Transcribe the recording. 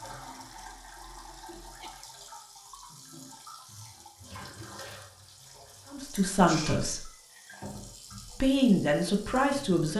To Santos. Pained and surprised to observe